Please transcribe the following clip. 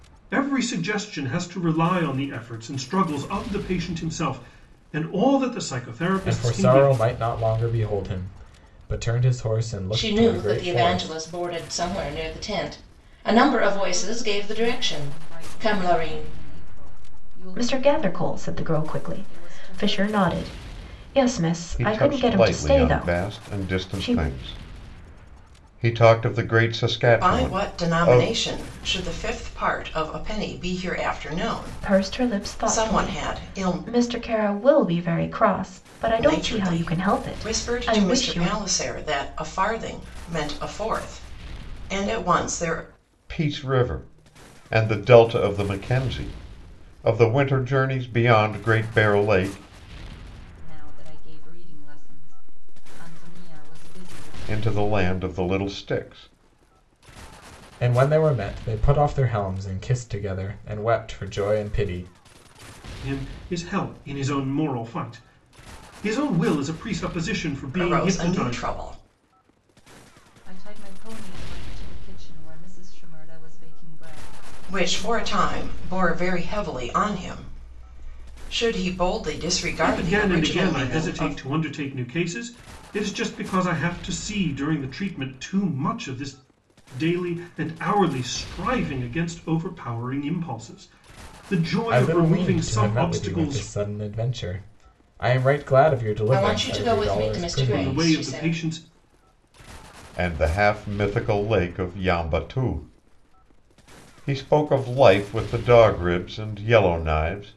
Every suggestion has to rely on the efforts and struggles of the patient himself, and all that the psychotherapists and for sorrow might not longer behold him, but turned his horse and looked. She knew that the evangelist boarded somewhere near the tent. A number of voices gave the direction. Come, Lorraine. Mr. Gathercole, said the girl quickly. Fisher nodded. Yes, miss. I couldn't get him to stay, though. Vast and distant things. He talked of the great Saskatchewan. By what denomination should the 5th part of a penny be hereafter known? Pursed her lips thoughtfully. Someone had Mr. Kara will be very cross, but I don't see how you can help it. Whispered to Mr. Palliser that a farthing meant a 4th, and at once there... Peace River, and the delta of the Mackenzie, of the winter journeys beyond Great Barrow Lake. Into the land of the little sticks. And when they were met, they put off their helms and kissed together, and wept for joy and pity. Him is help in his own moral fight. His own will is a presupposition for being hypnotized. A new trouble. I tied my pony to the kitchen where Mrs. Shimerda was baking bread, which for a time bore very heavily on him. Should he boldly disregard the original meaning? Again and again I hesitate to undertake new cases. It is just because I have to see during the treatment too much of this daily and hourly striving against overpowering impulses. The joy of removing some obstacles. This sudden adventure. I am right glad of your deliverance. I want you to go with me to Mr. Grace, the way of the patients. And the half-mythical lake of Yamba too. He spoke of life with the dog ribs and yellow knives,